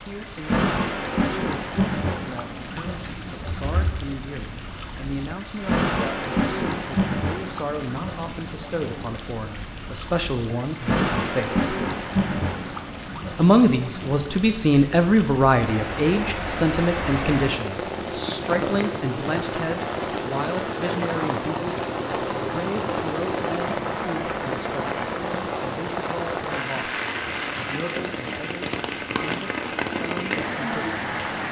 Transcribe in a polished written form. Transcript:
Here in the is still spelled out in currency for the guard and year, and the announcement of the death was received with a degree of sorrow not often bestowed upon a foreigner, especially one who was of faith. Among these was to be seen every variety of age, sentiment, and condition, striplings and blanched heads, wild, visionary enthusiasts, brave, heroic men, crude, and destructive, adventurous and lofty, noble and others, bandits, felons, and brigands,